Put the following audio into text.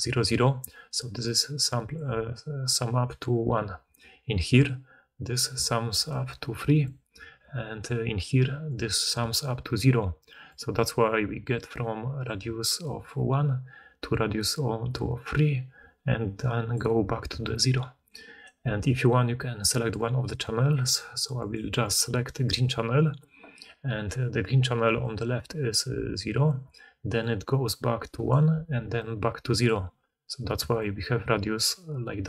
0, 0. So this is sum up to 1. In here, this sums up to 3. And in here, this sums up to 0. So that's why we get from radius of 1 to radius of 3, and then go back to the 0. And if you want, you can select one of the channels. So I will just select the green channel, and the green channel on the left is 0. Then it goes back to 1 and then back to 0. So that's why we have radius like that.